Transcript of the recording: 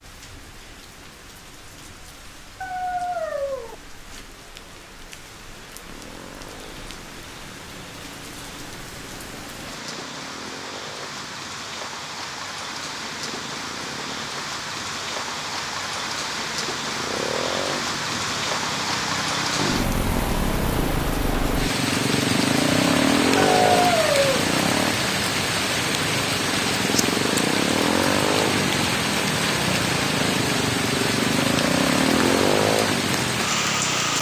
(no speech)